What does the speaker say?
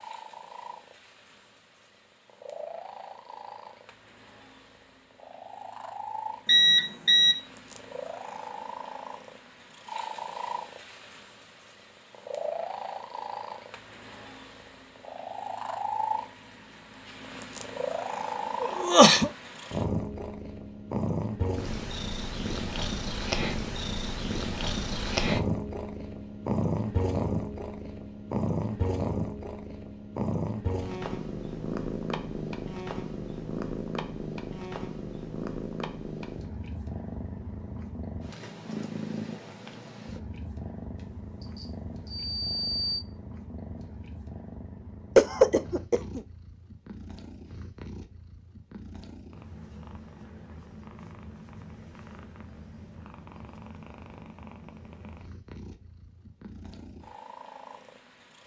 (no speech)